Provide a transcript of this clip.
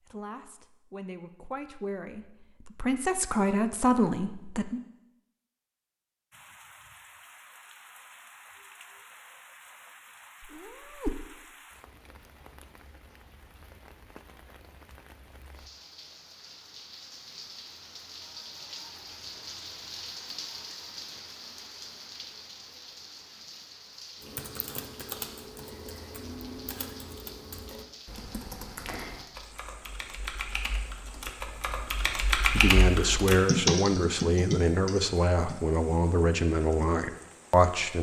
At last, when they were quite weary, the princess cried out suddenly that He began to swear so wondrously that a nervous laugh went along the regimental line. Watched